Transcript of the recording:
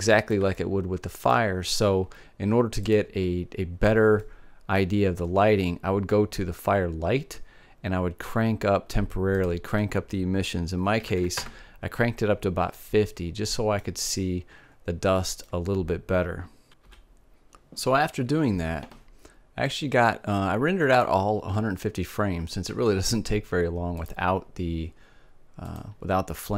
exactly like it would with the fire. So in order to get a better idea of the lighting, I would go to the fire light and I would temporarily crank up the emissions. In my case, I cranked it up to about 50 just so I could see the dust a little bit better. So after doing that, I actually I rendered out all 150 frames, since it really doesn't take very long without the flame.